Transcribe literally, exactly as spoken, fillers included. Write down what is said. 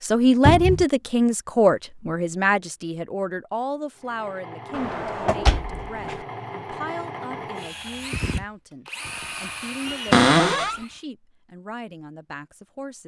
So he led him to the king's court, where his majesty had ordered all the flour in the kingdom to be made into bread, and piled up in a huge mountain, and feeding the ladies and sheep, and riding on the backs of horses.